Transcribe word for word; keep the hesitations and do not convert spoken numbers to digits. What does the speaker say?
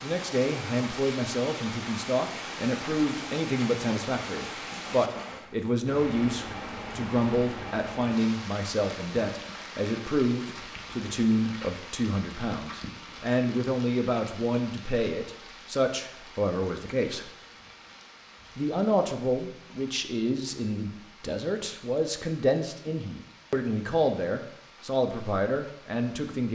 The next day, I employed myself in taking stock, and it proved anything but satisfactory. But it was no use to grumble at finding myself in debt, as it proved to the tune of two hundred pounds, and with only about one to pay it. Such, however, was the case. The unutterable, which is in the desert, was condensed in him. Accordingly called there, saw the proprietor, and took the engagement.